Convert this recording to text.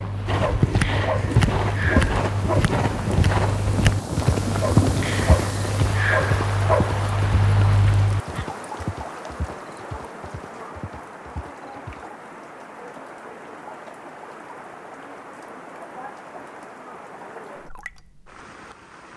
(no speech)